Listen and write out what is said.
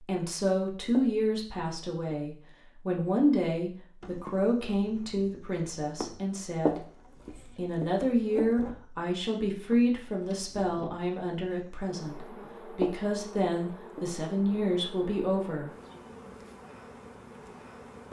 And so 2 years passed away, when one day the crow came to the princess and said, "In another year I shall be freed from the spell I am under at present, because then the 7 years will be over."